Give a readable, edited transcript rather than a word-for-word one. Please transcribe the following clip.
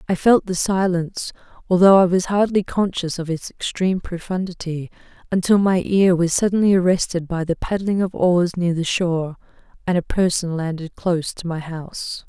I felt the silence, although I was hardly conscious of its extreme profundity, until my ear was suddenly arrested by the paddling of oars near the shore, and a person landed close to my house.